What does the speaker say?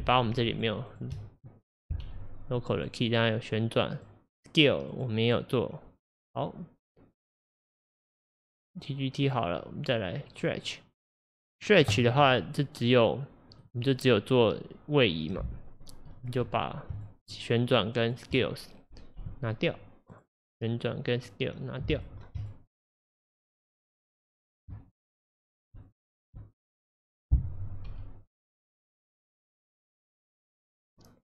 把我们这里没有 local 的 key， 当然有旋转 scale 我们也有做好 ，TGT 好了，我们再来 stretch 的话，我们就只有做位移嘛，我们就把旋转跟 scales 拿掉，旋转跟 scale 拿掉。